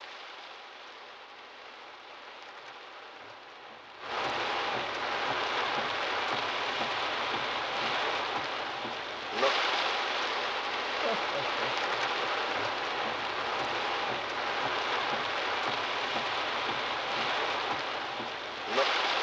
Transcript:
(no speech)